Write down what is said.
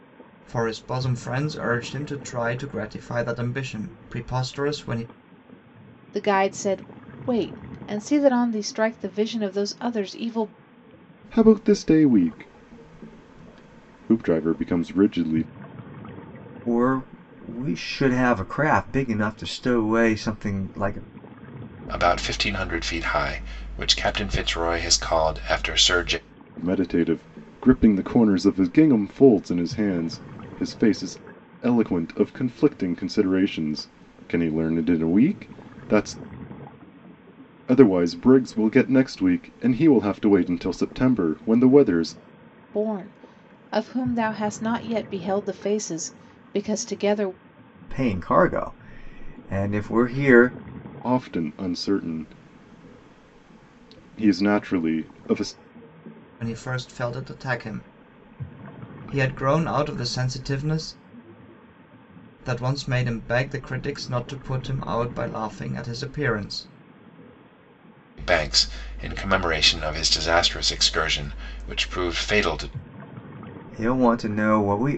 for his bosom friends urged him to try to gratify that ambition, preposterous when he... The guide said, "Wait, and see that on thee strike the vision of those others evil..." "How about this day week?" Hoopdriver becomes rigidly... "Or we should have a craft big enough to stow away something like about 1,500 feet high, which Captain Fitzroy has called after Sir J..." Meditative, gripping the corners of his gingham folds in his hands. His face is eloquent of conflicting considerations. Can he learn it in a week? That's... Otherwise Briggs will get next week, and he will have to wait until September, when the weather's... "Born, of whom thou hast not yet beheld the faces, because together..." "Paying cargo. And if we're here..." Often uncertain. He is naturally of a... When he first felt it attack him, he had grown out of the sensitiveness that once made him beg the critics not to put him out by laughing at his appearance. Banks, in commemoration of his disastrous excursion, which proved fatal to... "He'll want to know what we..."